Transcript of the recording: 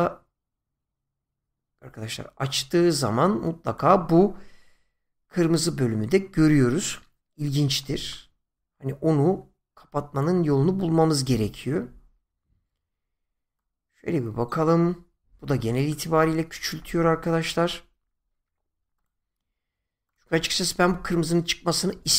arkadaşlar açtığı zaman mutlaka bu kırmızı bölümü de görüyoruz. İlginçtir. Hani onu kapatmanın yolunu bulmamız gerekiyor. Şöyle bir bakalım. Bu da genel itibariyle küçültüyor arkadaşlar. Çünkü açıkçası ben bu kırmızının çıkmasını